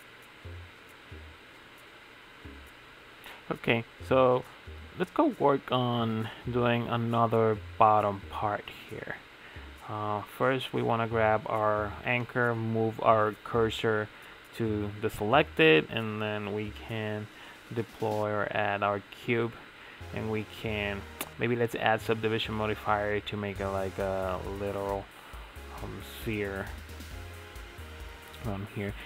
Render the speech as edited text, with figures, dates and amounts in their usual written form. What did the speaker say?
Okay, so let's go work on doing another bottom part here. First, we want to grab our anchor, move our cursor to the selected, and then we can deploy or add our cube, and we can maybe let's add subdivision modifier to make it like a literal sphere on here.